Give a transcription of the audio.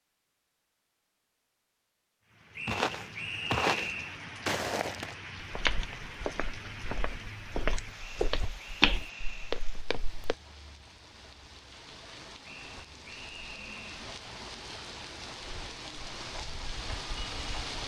(no speech)